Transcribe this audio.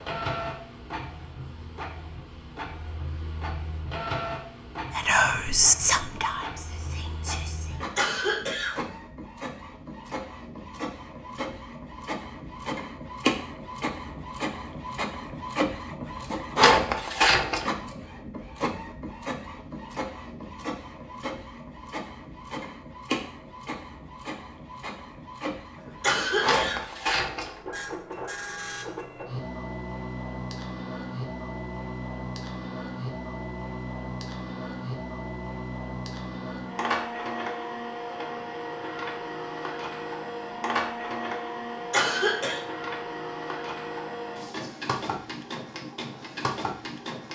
Sometimes the things you see.